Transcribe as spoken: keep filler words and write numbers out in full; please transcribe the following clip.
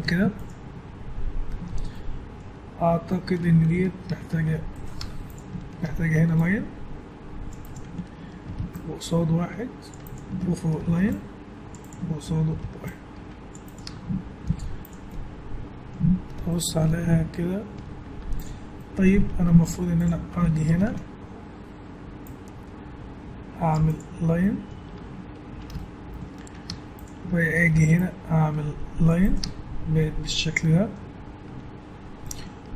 كاب اعتقد ان دي محتاجه محتاجه هنا لاين وقصاد واحد وفوق لاين وقصاده واحد. ابص عليها كده. طيب انا المفروض ان انا اجي هنا اعمل لاين واجي هنا اعمل لاين بالشكل ده